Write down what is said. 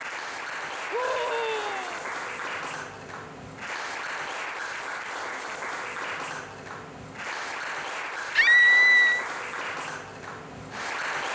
(no speech)